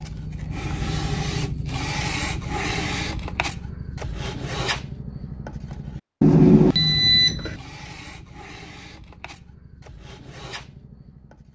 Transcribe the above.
(no speech)